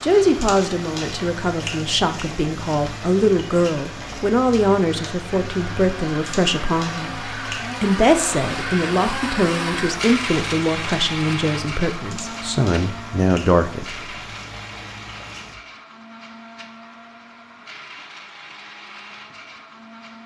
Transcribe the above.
Josie paused a moment to recover from the shock of being called a little girl when all the honors of her 14th birthday were fresh upon her. And Bess said, in a lofty tone which was infinitely more crushing than Joe's impertinence, "Sun now darkened.